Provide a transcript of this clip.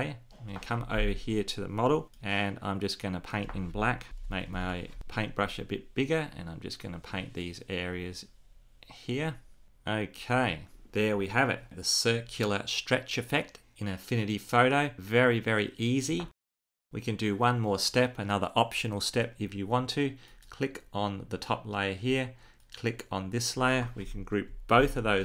I'm going to come over here to the model and I'm just going to paint in black, make my paintbrush a bit bigger, and I'm just going to paint these areas here. Okay, there we have it. The circular stretch effect in Affinity Photo. Very, very easy. We can do one more step, another optional step if you want to. Click on the top layer here, click on this layer. We can group both of those